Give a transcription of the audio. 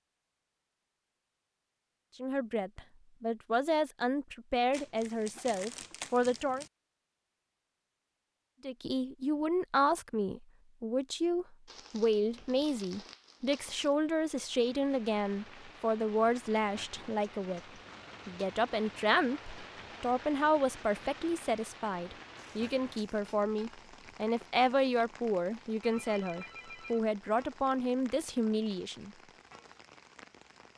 catching her breath, but was as unprepared as herself for the torrent. Dickie, you wouldn't ask me, would you? Wailed Maisie. Dick's shoulders straightened again, for the words lashed like a whip. Get up and tramp? Torpenhow was perfectly satisfied. You can keep her for me, and if ever you are poor, you can sell her, who had brought upon him this humiliation.